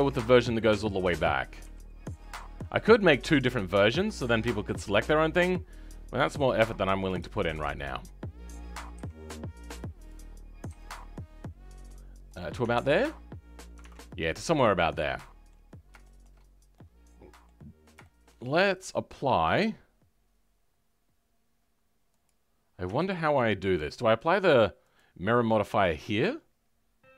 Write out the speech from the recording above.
with the version that goes all the way back. I could make 2 different versions, so then people could select their own thing, but that's more effort than I'm willing to put in right now. To about there? Yeah, to somewhere about there. Let's apply. I wonder how I do this. Do I apply the mirror modifier here?